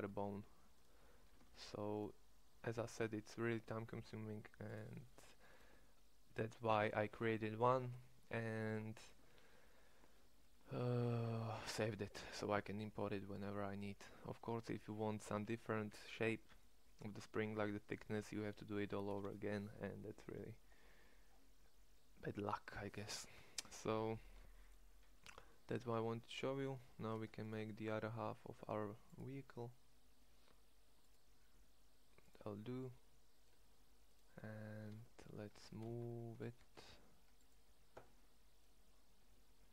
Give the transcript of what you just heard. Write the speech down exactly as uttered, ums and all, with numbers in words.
the bone. So as I said, it's really time consuming, and that's why I created one and uh, saved it so I can import it whenever I need. Of course, if you want some different shape of the spring, like the thickness, you have to do it all over again, and that's really bad luck, I guess. So that's what I want to show you. Now we can make the other half of our vehicle. I'll do, and let's move it.